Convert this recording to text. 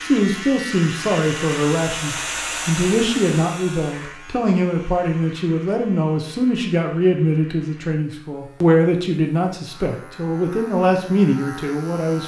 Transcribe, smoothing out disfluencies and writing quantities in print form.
She still seemed sorry for her ration, and to wish she had not rebelled, telling him at parting that she would let him know as soon as she got readmitted to the training school, aware that you did not suspect till within the last meeting or two what I was